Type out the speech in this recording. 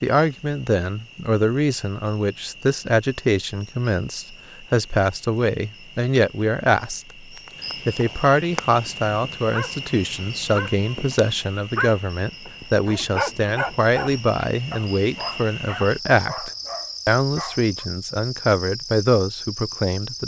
The argument then, or the reason on which this agitation commenced, has passed away, and yet we are asked, if a party hostile to our institutions shall gain possession of the government, that we shall stand quietly by and wait for an overt act, boundless regions uncovered by those who proclaimed the